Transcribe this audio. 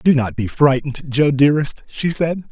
"Do not be frightened, Joe dearest," she said.